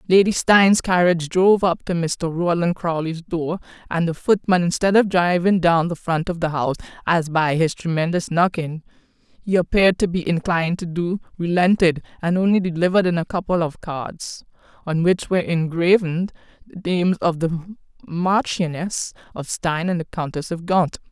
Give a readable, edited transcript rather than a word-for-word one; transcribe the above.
Lady Stein's carriage drove up to Mr. Roland Crowley's door, and the footman, instead of driving down the front of the house, as by his tremendous knocking he appeared to be inclined to do, relented, and only delivered in a couple of cards, on which were engraven the names of the Marchioness of Stein and the Countess of Gaunt.